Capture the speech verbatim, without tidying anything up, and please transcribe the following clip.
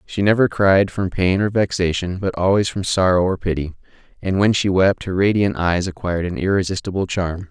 She never cried from pain or vexation, but always from sorrow or pity, and when she wept, her radiant eyes acquired an irresistible charm.